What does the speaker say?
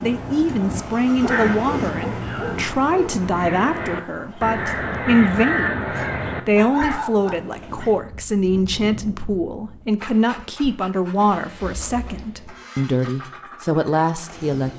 They even sprang into the water and tried to dive after her, but in vain. They only floated like corks in the enchanted pool and could not keep under water for a second. Dirty. So at last he elected